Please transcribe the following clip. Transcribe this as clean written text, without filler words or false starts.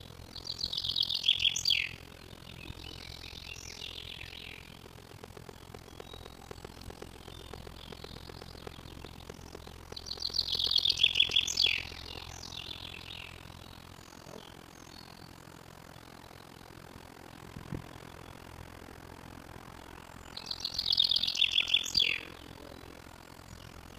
(no speech)